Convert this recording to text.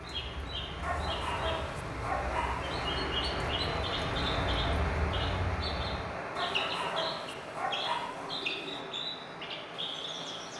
(no speech)